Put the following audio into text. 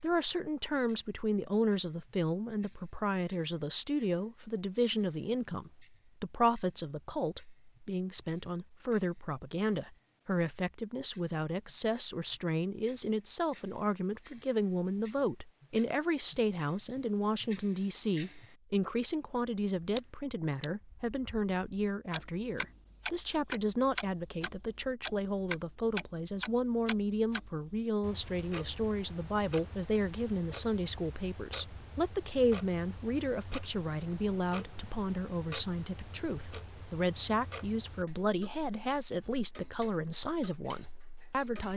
There are certain terms between the owners of the film and the proprietors of the studio for the division of the income, the profits of the cult being spent on further propaganda. Her effectiveness without excess or strain is in itself an argument for giving woman the vote. In every state house and in Washington, D.C., increasing quantities of dead printed matter have been turned out year after year. This chapter does not advocate that the church lay hold of the photoplays as one more medium for re-illustrating the stories of the Bible as they are given in the Sunday school papers. Let the caveman, reader of picture writing, be allowed to ponder over scientific truth. The red sack used for a bloody head has at least the color and size of one. Advertised